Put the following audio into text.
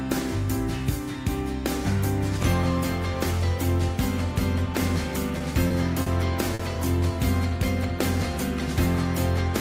(no speech)